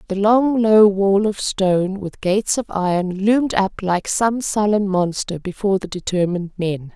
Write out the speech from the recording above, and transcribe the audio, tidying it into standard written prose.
The long, low wall of stone with gates of iron loomed up like some sullen monster before the determined men.